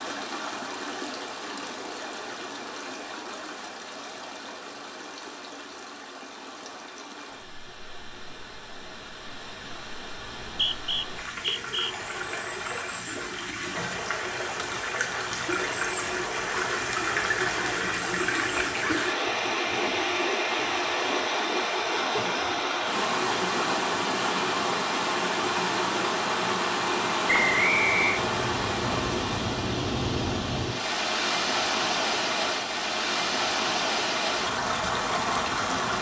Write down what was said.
(no speech)